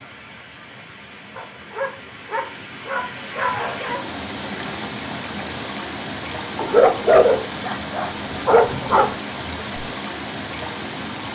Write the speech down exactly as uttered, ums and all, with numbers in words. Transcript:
(no speech)